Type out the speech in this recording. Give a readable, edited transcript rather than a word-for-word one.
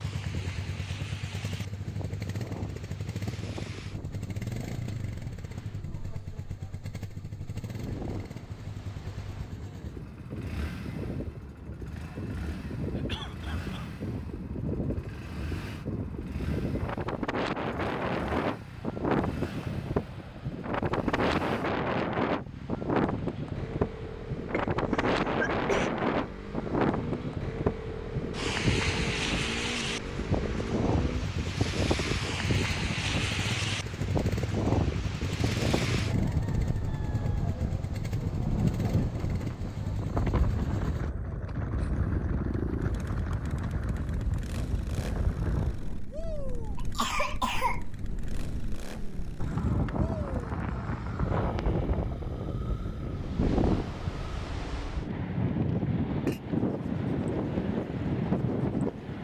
(no speech)